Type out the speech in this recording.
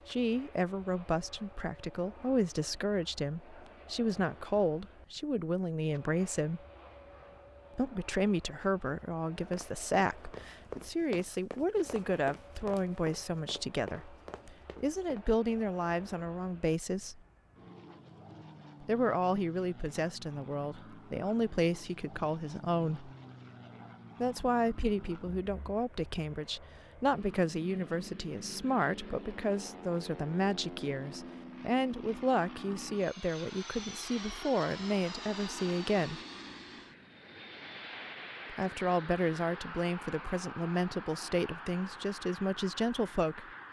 She, ever robust and practical, always discouraged him. She was not cold. She would willingly embrace him. Don't betray me to Herbert, or I'll give us the sack. But seriously, what is the good of throwing boys so much together? Isn't it building their lives on a wrong basis? They were all he really possessed in the world, the only place he could call his own. That's why I pity people who don't go up to Cambridge, not because the university is smart, but because those are the magic years, and with luck you see up there what you couldn't see before and mayn't ever see again. After all, betters are to blame for the present lamentable state of things just as much as gentlefolk.